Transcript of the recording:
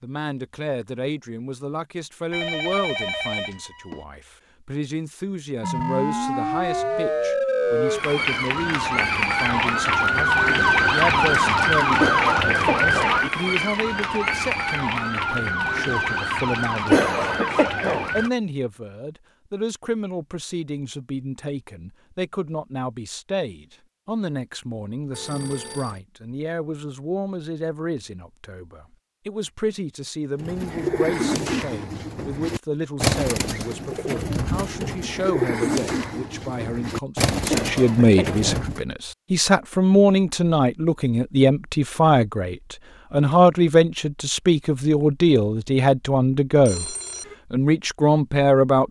The man declared that Adrian was the luckiest fellow in the world in finding such a wife, but his enthusiasm rose to the highest pitch when he spoke of Marie's luck in finding such a husband. The adverse determined that he was not able to accept any money payment short of a full amount of. And then he averred that as criminal proceedings had been taken, they could not now be stayed. On the next morning the sun was bright, and the air was as warm as it ever is in October. It was pretty to see the mingled grace and shame with which the little ceremony was performed. How should he show her the way which by her inconstancy she had made of his happiness? He sat from morning to night looking at the empty fire grate, and hardly ventured to speak of the ordeal that he had to undergo, and reached Granpere about